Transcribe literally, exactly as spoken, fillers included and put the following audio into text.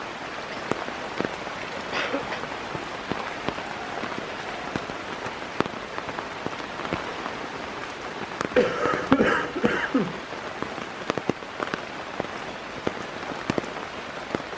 (no speech)